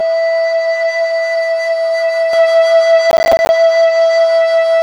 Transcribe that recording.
(no speech)